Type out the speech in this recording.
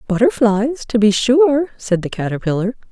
"Butterflies, to be sure," said the caterpillar.